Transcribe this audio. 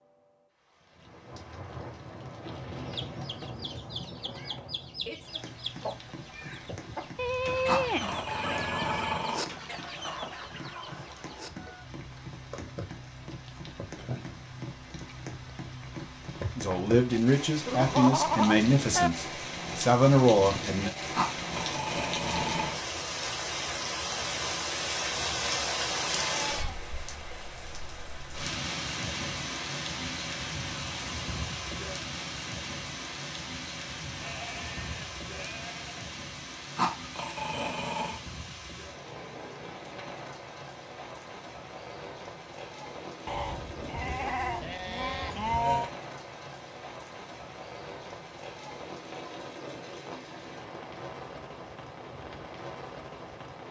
It's Zoe lived in riches, happiness, and magnificence. Savonarola had